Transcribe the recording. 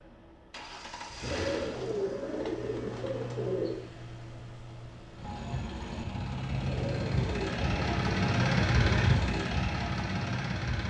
(no speech)